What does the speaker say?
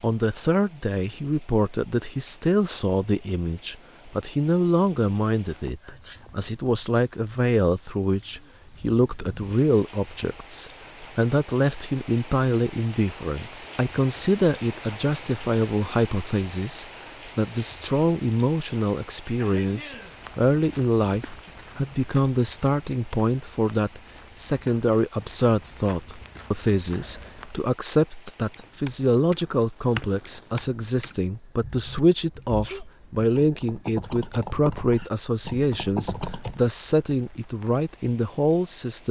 On the third day he reported that he still saw the image, but he no longer minded it, as it was like a veil through which he looked at real objects, and that left him entirely indifferent. I consider it a justifiable hypothesis that the strong emotional experience early in life had become the starting point for that secondary absurd thought hypothesis, to accept that physiological complex as existing, but to switch it off by linking it with appropriate associations, thus setting it right in the whole system